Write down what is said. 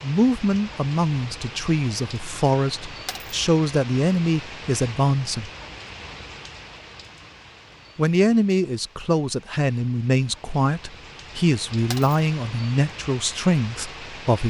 Movement amongst the trees of the forest shows that the enemy is advancing. When the enemy is close at hand and remains quiet, he is relying on the natural strength of his